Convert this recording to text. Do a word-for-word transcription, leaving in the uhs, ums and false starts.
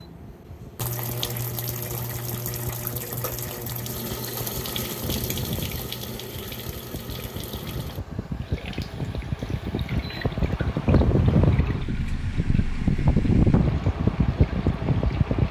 (no speech)